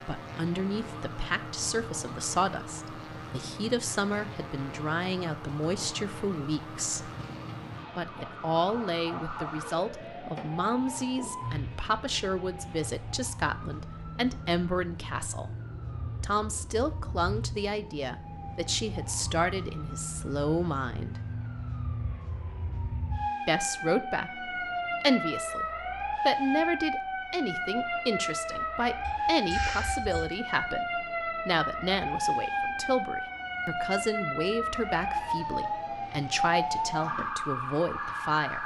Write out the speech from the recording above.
But underneath the packed surface of the sawdust, the heat of summer had been drying out the moisture for weeks. But it all lay with the result of Malmsey's and Papa Sherwood's visit to Scotland and Emberon Castle. Tom still clung to the idea that she had started in his slow mind. Bess wrote back, enviously, that never did anything interesting by any possibility happen, now that Nan was away from Tilbury. Her cousin waved her back feebly and tried to tell her to avoid the fire.